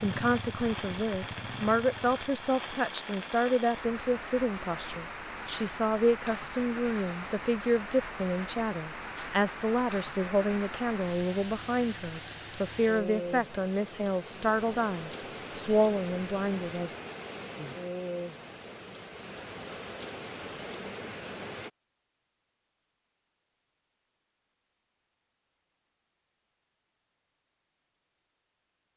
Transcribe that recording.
In consequence of this, Margaret felt herself touched and started up into a sitting posture. She saw the accustomed room, the figure of Dixon and Chatter, as the latter stood holding the candle a little behind her, for fear of the effect on Miss Hale's startled eyes, swollen and blinded as